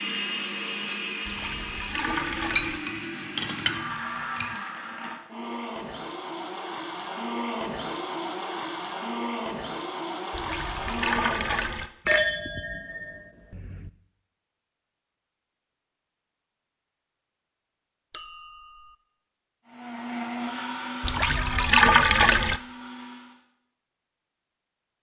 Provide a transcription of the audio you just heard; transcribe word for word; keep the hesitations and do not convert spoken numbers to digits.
(no speech)